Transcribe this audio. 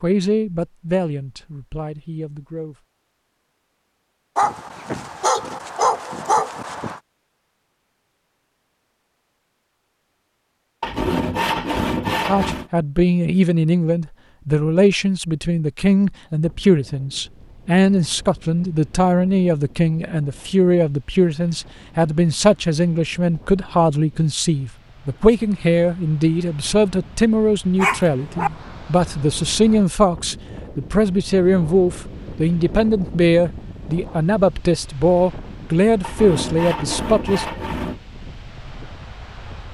"Crazy, but valiant," replied he of the Grove. Such had been, even in England, the relations between the king and the Puritans, and in Scotland the tyranny of the king and the fury of the Puritans had been such as Englishmen could hardly conceive. The quaking hare, indeed, observed a timorous neutrality, but the Socinian fox, the Presbyterian wolf, the independent bear, the Anabaptist boar glared fiercely at the spotless